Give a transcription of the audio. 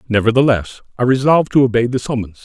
Nevertheless, I resolved to obey the summons.